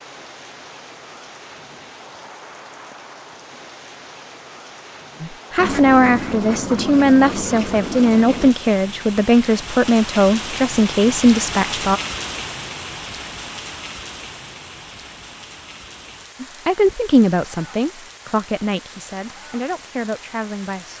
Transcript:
Half an hour after this, the two men left Southampton in an open carriage with the banker's portmanteau, dressing-case, and dispatch-box. "I've been thinking about something. O'clock at night," he said, "and I don't care about travelling by a